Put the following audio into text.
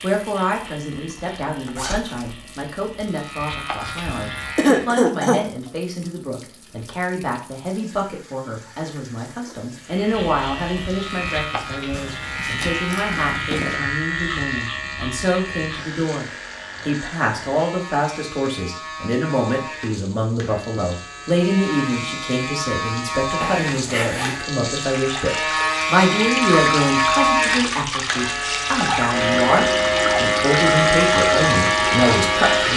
Wherefore I presently stepped out into the sunshine, my coat and neckcloth across my arm, plunged my head and face into the brook, and carried back the heavy bucket for her, as was my custom. And in a while, having finished my breakfast, I rose, and taking my hat, bade Tommy good morning, and so came to the door. He passed all the fastest horses, and in a moment he was among the buffalo. Late in the evening she came to say that Inspector Cutting was there and would come up if I wished it. My dear, you are growing positively apple-cheeked. I'm down you are. The horses and paper only, and I was cut.